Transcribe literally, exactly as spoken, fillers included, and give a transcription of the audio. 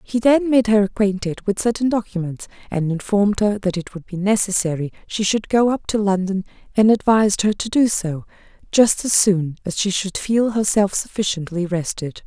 He then made her acquainted with certain documents and informed her that it would be necessary she should go up to London, and advised her to do so just as soon as she should feel herself sufficiently rested.